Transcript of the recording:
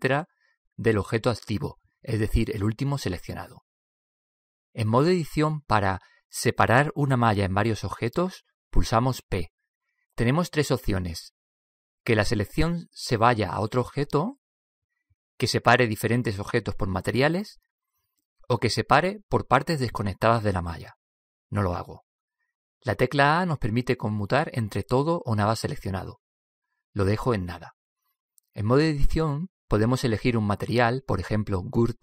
extra del objeto activo, es decir, el último seleccionado. En modo edición, para separar una malla en varios objetos, pulsamos P. Tenemos tres opciones: que la selección se vaya a otro objeto, que separe diferentes objetos por materiales o que separe por partes desconectadas de la malla. No lo hago. La tecla A nos permite conmutar entre todo o nada seleccionado. Lo dejo en nada. En modo edición podemos elegir un material, por ejemplo GURT